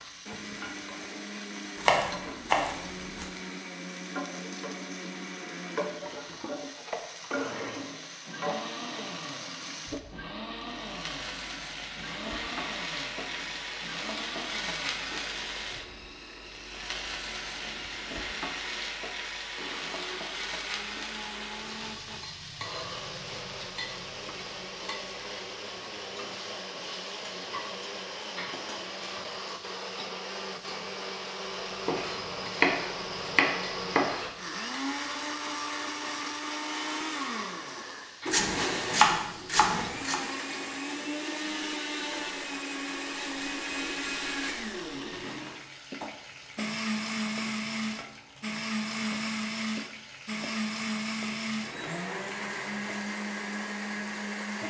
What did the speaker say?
(no speech)